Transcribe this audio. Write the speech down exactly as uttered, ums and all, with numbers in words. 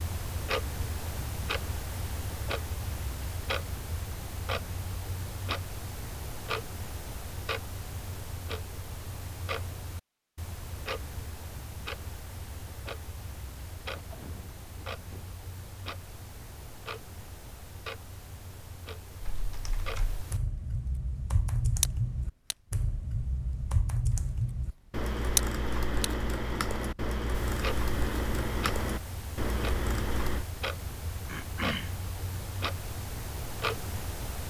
(no speech)